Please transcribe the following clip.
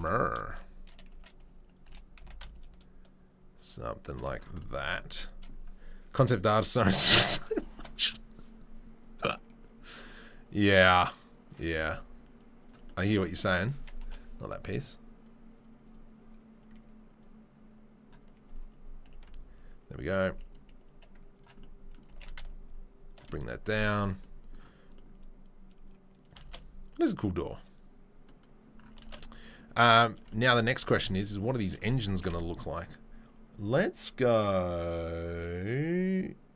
Something like that. Concept art starts so much. Yeah. Yeah. I hear what you're saying. Not that piece. There we go. Bring that down. There's a cool door. Now the next question is what are these engines going to look like? Let's go